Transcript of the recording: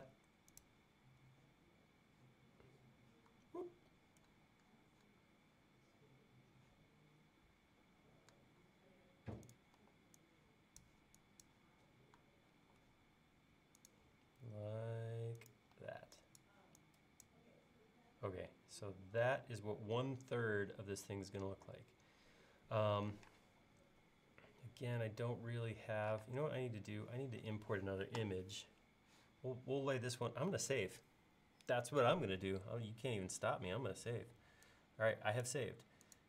Like that. Okay, so that is what 1/3 of this thing is going to look like. Again, I don't really have, you know what I need to do? I need to import another image. We'll lay this one, I'm going to save. That's what I'm going to do. Oh, you can't even stop me, I'm going to save. All right, I have saved.